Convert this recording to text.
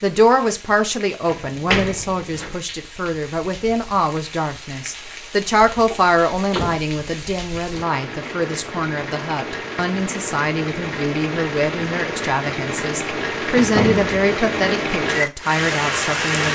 The door was partially open. One of the soldiers pushed it further, but within all was darkness, the charcoal fire only lighting with a dim red light the furthest corner of the hut. London society, with her beauty, her wit, and her extravagances, presented a very pathetic picture of tired out, suffering little